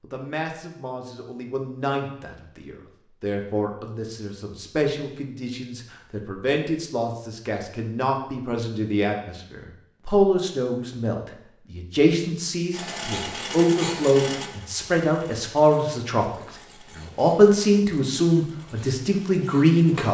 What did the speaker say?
but the mass of Mars is only 1/9 that of the Earth. Therefore, unless there are some special conditions that prevent its loss, this gas cannot be present in the atmosphere. Polar snows melt, the adjacent seas will overflow and spread out as far as the tropics, and are often seen to assume a distinctly green color.